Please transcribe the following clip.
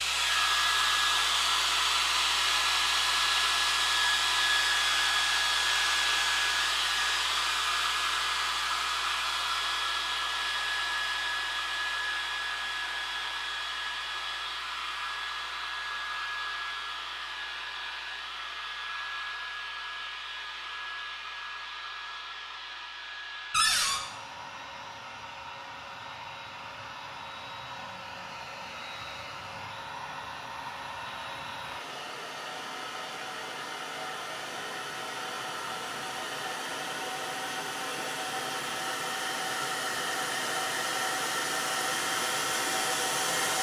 (no speech)